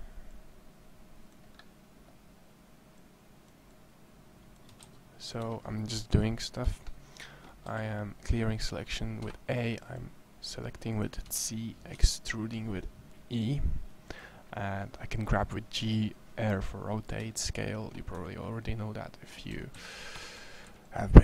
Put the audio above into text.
So I'm just doing stuff. I am clearing selection with A, I'm selecting with C, extruding with E, and I can grab with G, R for rotate, scale. You probably already know that if you have been